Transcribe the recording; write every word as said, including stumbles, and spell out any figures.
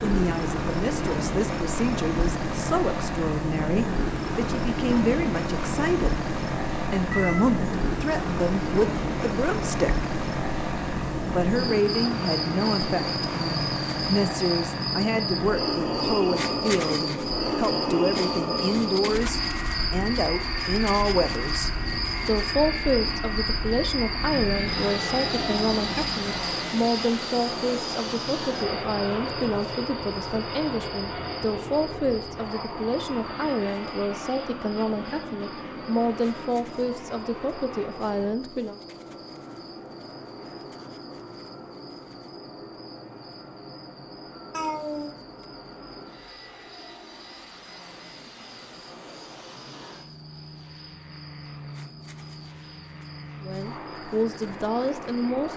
In the eyes of the mistress this procedure was so extraordinary that she became very much excited, and for a moment threatened them with the broomstick. But her raving had no effect on Messrs. I had to work with hoe in the field and help do everything indoors and out in all weathers. Though four-fifths of the population of Ireland were Celtic and Roman Catholics, more than four-fifths of the property of Ireland belonged to the Protestant Englishmen. Though four-fifths of the population of Ireland were Celtic and Roman Catholic, more than four-fifths of the property of Ireland belonged was the dullest and most